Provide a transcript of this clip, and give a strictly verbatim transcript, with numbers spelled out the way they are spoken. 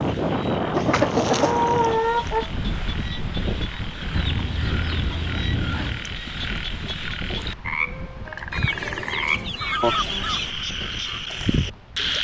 (no speech)